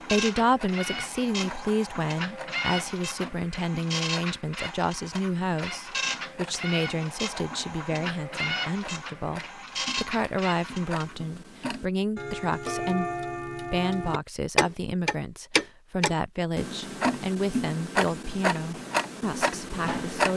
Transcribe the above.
Major Dobbin was exceedingly pleased when, as he was superintending the arrangements of Joss's new house, which the Major insisted should be very handsome and comfortable, the cart arrived from Brompton, bringing the trucks and bandboxes of the immigrants from that village, and with them the old piano, husks packed with